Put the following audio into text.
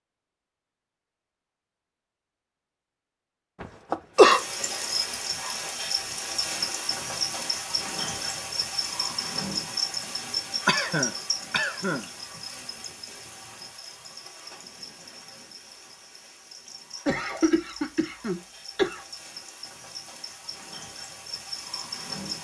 (no speech)